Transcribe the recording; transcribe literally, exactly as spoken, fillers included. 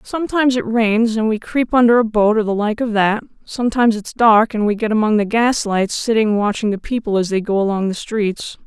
Sometimes it rains and we creep under a boat or the like of that. Sometimes it's dark and we get among the gaslights, sitting watching the people as they go along the streets.